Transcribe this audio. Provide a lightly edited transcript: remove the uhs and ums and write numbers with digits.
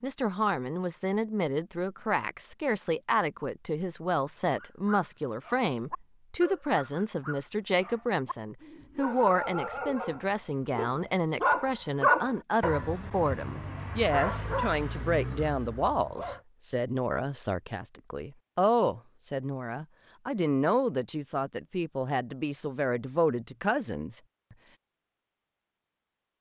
Mr. Harmon was then admitted through a crack scarcely adequate to his well-set, muscular frame, to the presence of Mr. Jacob Remsen, who wore an expensive dressing gown and an expression of unutterable boredom. "Yes, trying to break down the walls," said Nora sarcastically. "Oh," said Nora, "I didn't know that you thought that people had to be so very devoted to cousins."